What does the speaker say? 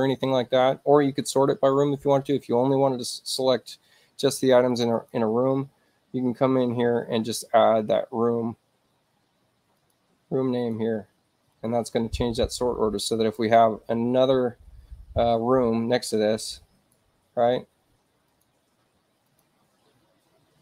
anything like that. Or you could sort it by room if you want to. If you only wanted to select just the items in a room, you can come in here and just add that room name here. And that's going to change that sort order so that if we have another room next to this, right?